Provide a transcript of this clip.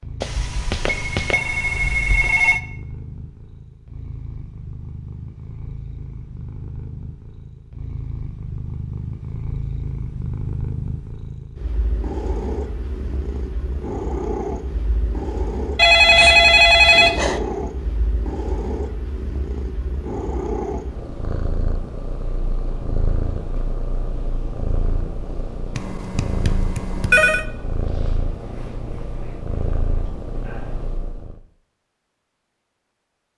(no speech)